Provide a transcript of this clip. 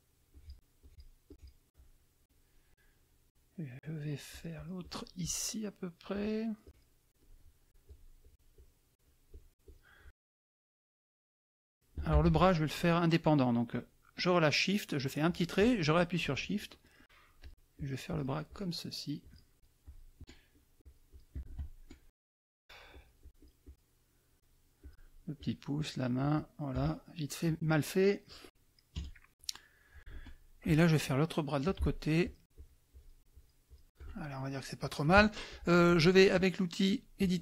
Je vais faire l'autre ici à peu près. Alors le bras, je vais le faire indépendant. Donc je relâche Shift, je fais un petit trait, je réappuie sur Shift. Je vais faire le bras comme ceci. Le petit pouce, la main, voilà, vite fait, mal fait. Et là, je vais faire l'autre bras de l'autre côté. Alors, on va dire que c'est pas trop mal. Je vais, avec l'outil éditer